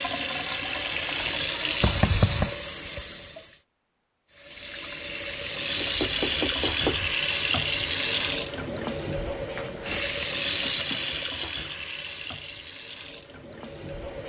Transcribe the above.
(no speech)